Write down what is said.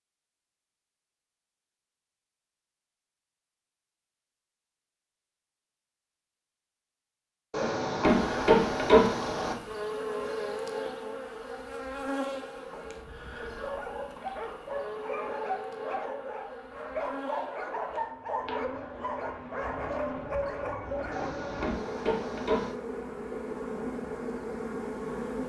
(no speech)